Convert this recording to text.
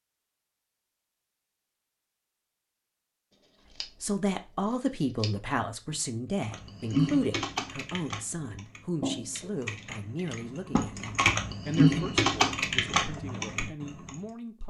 so that all the people in the palace were soon dead, including her own son, whom she slew by merely looking at him. And their first work was the printing of a penny morning